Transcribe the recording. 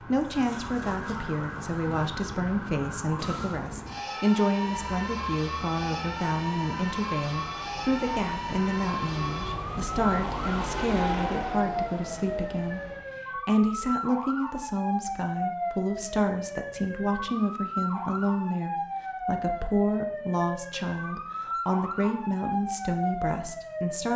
No chance for a bath appeared, so we washed his burning face and took a rest, enjoying the splendid view far over valley and intervale, through the gap in the mountain range. The start and the scare made it hard to go to sleep again. Andy sat looking at the solemn sky, full of stars that seemed watching over him alone there, like a poor, lost child, on the great mountain's stony breast, and